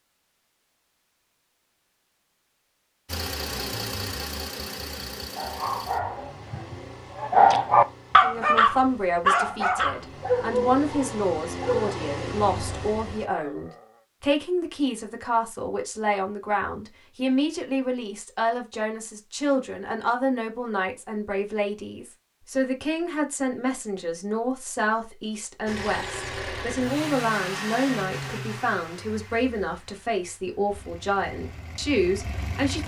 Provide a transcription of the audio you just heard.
Northumbria was defeated, and one of his lords, Gordian, lost all he owned. Taking the keys of the castle which lay on the ground, he immediately released Earl of Jonas's children and other noble knights and brave ladies. So the king had sent messengers north, south, east, and west, but in all the land no knight could be found who was brave enough to face the awful giant. And she